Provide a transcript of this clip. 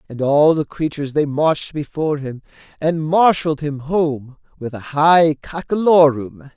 And all the creatures they marched before him, and marshalled him home with a high cockalorum.